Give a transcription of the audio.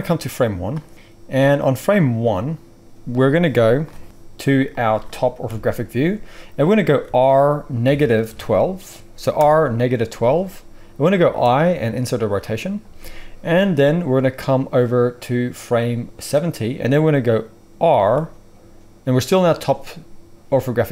come to frame 1, and on frame 1 we're going to go to our top orthographic view, and we're going to go R-12, so R-12, we're going to go I and insert a rotation, and then we're going to come over to frame 70, and then we're going to go R, and we're still in our top orthographic